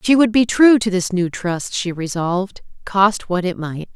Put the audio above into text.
She would be true to this new trust, she resolved, cost what it might.